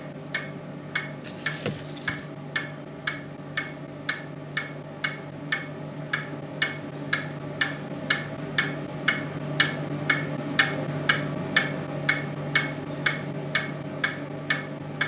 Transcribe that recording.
(no speech)